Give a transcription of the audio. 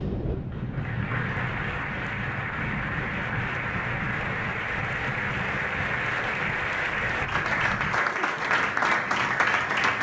(no speech)